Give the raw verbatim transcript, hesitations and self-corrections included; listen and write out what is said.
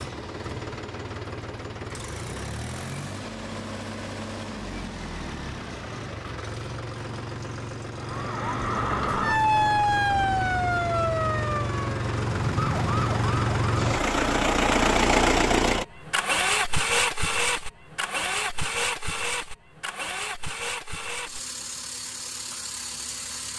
(no speech)